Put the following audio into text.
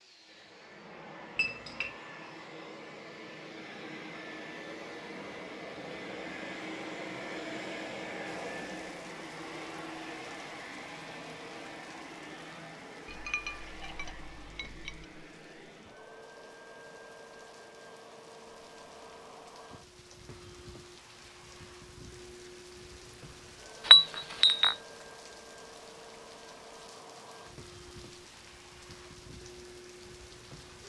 (no speech)